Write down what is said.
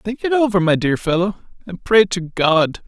Think it over, my dear fellow, and pray to God